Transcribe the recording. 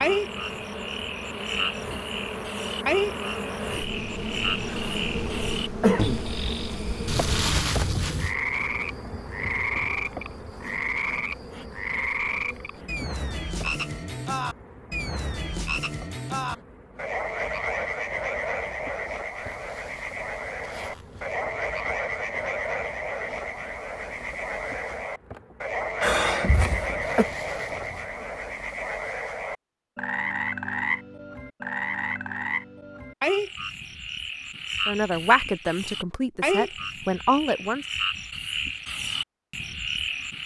Another whack at them to complete the set, when all at once